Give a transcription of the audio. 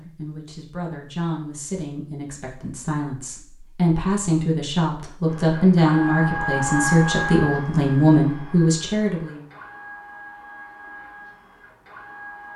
in which his brother John was sitting in expectant silence, and passing through the shop, looked up and down the marketplace in search of the old lame woman who was charitably